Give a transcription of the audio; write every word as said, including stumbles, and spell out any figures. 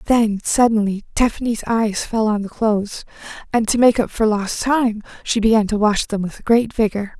Then, suddenly, Tephany's eyes fell on the clothes, and to make up for lost time, she began to wash them with great vigor.